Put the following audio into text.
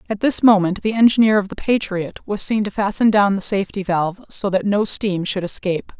At this moment, the engineer of the Patriot was seen to fasten down the safety valve so that no steam should escape.